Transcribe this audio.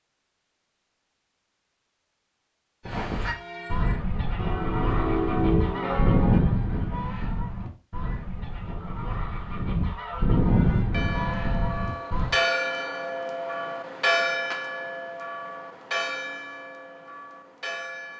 (no speech)